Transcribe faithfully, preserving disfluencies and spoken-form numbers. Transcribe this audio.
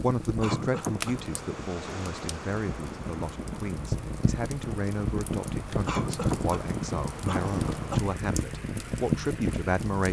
One of the most dreadful duties that falls almost invariably to the lot of queens is having to reign over adopted countries while exiled from their own to a hamlet. What tribute of admiration